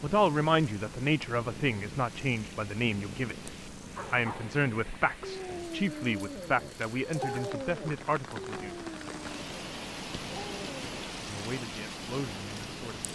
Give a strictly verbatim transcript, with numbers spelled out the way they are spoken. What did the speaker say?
But I'll remind you that the nature of a thing is not changed by the name you give it. I am concerned with facts, chiefly with the fact that we entered into definite articles with you. On the way to the explosion,